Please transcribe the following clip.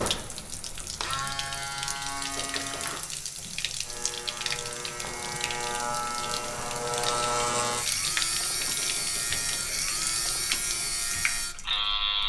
(no speech)